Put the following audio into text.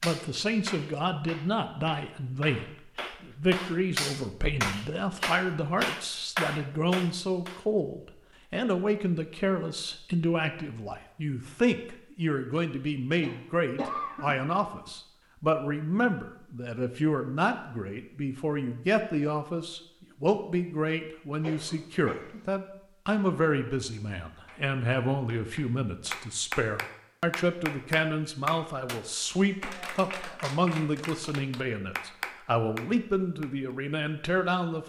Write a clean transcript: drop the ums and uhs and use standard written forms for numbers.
But the saints of God did not die in vain. The victories over pain and death fired the hearts that had grown so cold and awakened the careless into active life. You think you're going to be made great by an office, but remember that if you are not great before you get the office, you won't be great when you secure it. That I'm a very busy man and have only a few minutes to spare. Our trip to the cannon's mouth, I will sweep up among the glistening bayonets. I will leap into the arena and tear down the